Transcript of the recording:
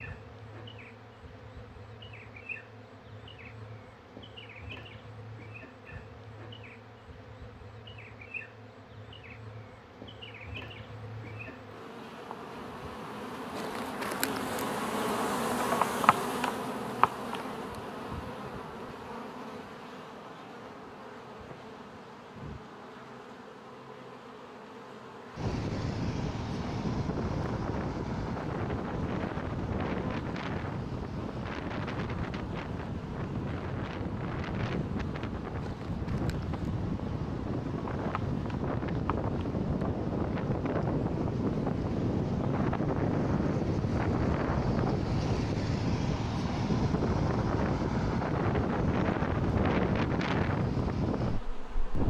(no speech)